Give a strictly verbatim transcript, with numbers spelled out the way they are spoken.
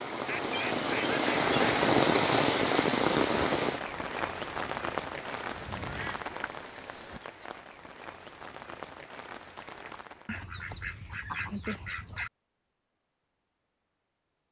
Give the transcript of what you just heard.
Ito.